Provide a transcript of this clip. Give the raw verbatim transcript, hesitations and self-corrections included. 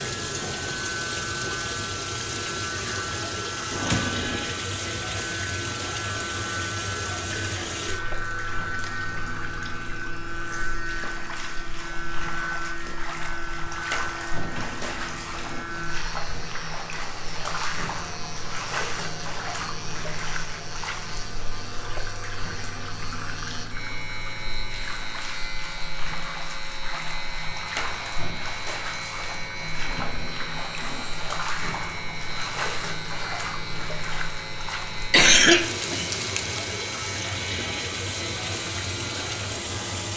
(no speech)